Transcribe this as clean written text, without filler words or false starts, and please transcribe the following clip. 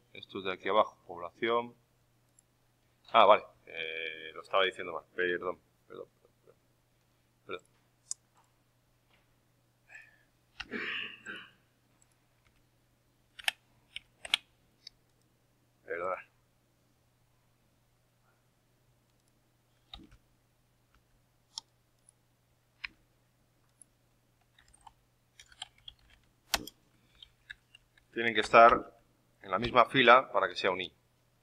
Esto de aquí abajo, población. Ah, vale, lo estaba diciendo mal, perdón. Perdonad. Tienen que estar en la misma fila para que sea un i.